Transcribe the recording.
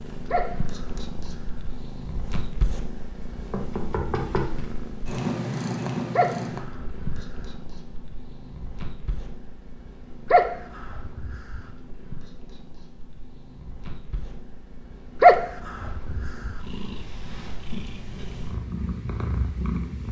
(no speech)